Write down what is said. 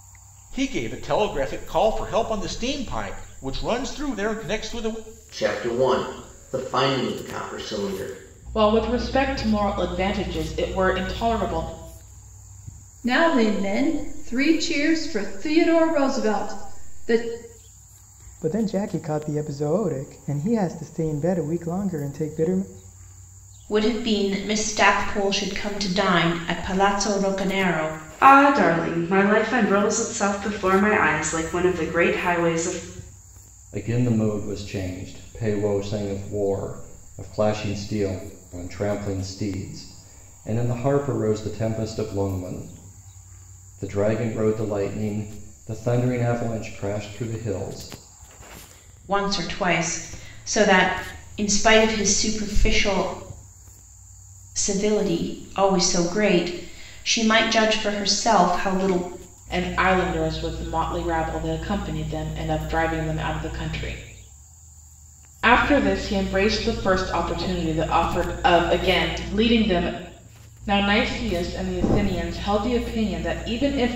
He gave a telegraphic call for help on the steam pipe, which runs through there and connects with the... Chapter 1. The finding of the copper cylinder. Well, with respect to moral advantages, it were intolerable. Now then, men, 3 cheers for Theodore Roosevelt. But then Jackie caught the epizootic, and he has to stay in bed a week longer and take bitter... Would have been that Miss Stackpole should come to dine at Palazzo Roccanero. Ah, darling, my life unrolls itself before my eyes like one of the great highways of... Again the mood was changed. Pei Wo sang of war, of clashing steel and trampling steeds, and in the harp arose the tempest of Lungmen. The dragon rode the lightning, the thundering avalanche crashed through the hills. Once or twice, so that, in spite of his superficial civility, always so great, she might judge for herself how little... And islanders with the motley rabble that accompanied them, and of driving them out of the country. After this, he embraced the first opportunity that offered of again leading them. Now Nicias and the Athenians held the opinion that even if